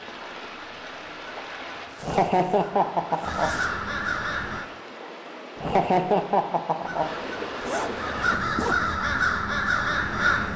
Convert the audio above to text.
(no speech)